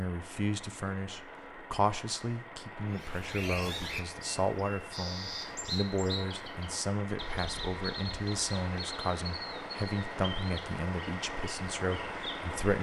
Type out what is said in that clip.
I refuse to furnish, cautiously keeping the pressure low because the saltwater foam in the boilers and some of it passed over into the cylinders, causing heavy thumping at the end of each piston stroke and threatening